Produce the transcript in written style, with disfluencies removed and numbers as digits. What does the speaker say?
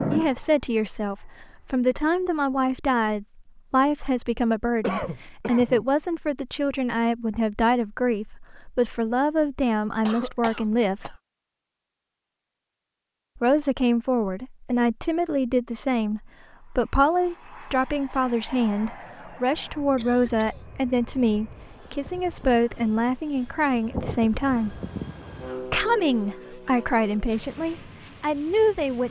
You have said to yourself, "From the time that my wife died, life has become a burden, and if it wasn't for the children I would have died of grief, but for love of them I must work and live." Rosa came forward, and I timidly did the same, but Paula, dropping father's hand, rushed toward Rosa and then to me, kissing us both and laughing and crying at the same time. "Coming!" I cried impatiently. "I knew they would."